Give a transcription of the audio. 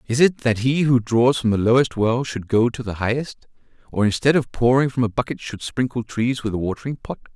Is it that he who draws from the lowest well should go to the highest? Or instead of pouring from a bucket should sprinkle trees with a watering pot?